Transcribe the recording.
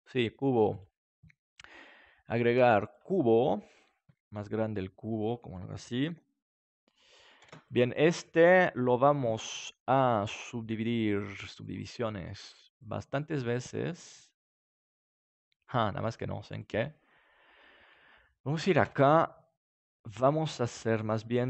Sí, cubo. Agregar cubo. Más grande el cubo, como algo así. Bien, este lo vamos a subdividir, subdivisiones, bastantes veces. Nada más que no sé en qué. Vamos a ir acá. Vamos a hacer más bien